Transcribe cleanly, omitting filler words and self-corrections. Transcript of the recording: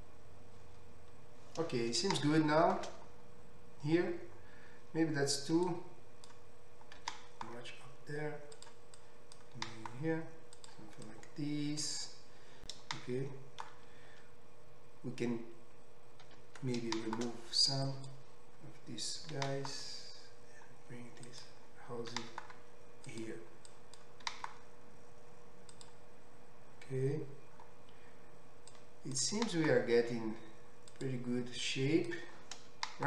Okay, it seems good now. Here, maybe that's too much up there. Maybe here, something like this. Okay, we can maybe remove some of these guys and bring this housing here. Okay, it seems we are getting pretty good shape.